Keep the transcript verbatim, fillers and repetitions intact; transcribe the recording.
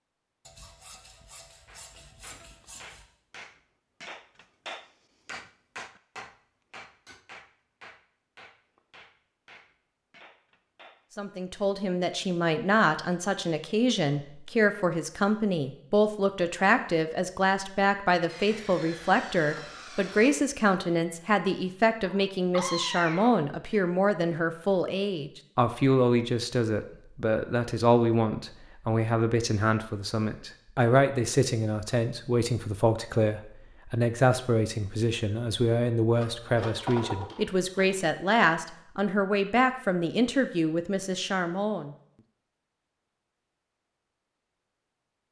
Something told him that she might not, on such an occasion, care for his company. Both looked attractive as glassed back by the faithful reflector, but Grace's countenance had the effect of making Missus Charmon appear more than her full age. Our fuel only just does it, but that is all we want, and we have a bit in hand for the summit. I write this sitting in our tent, waiting for the fog to clear. An exasperating position, as we are in the worst crevassed region. It was Grace at last, on her way back from the interview with Missus Charmon.